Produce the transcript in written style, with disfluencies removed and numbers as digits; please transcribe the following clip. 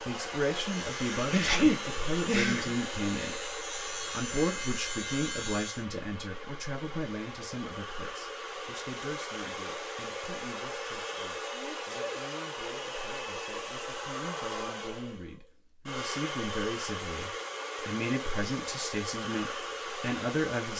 The expiration of the above time, the pilot waiting team came in, on board which the king obliged them to enter or travel by land to some other place, which they durst not do, and apparently was close. Was recommended by one William Reed, who received them very civilly, and made a present to Stacy's men and other of his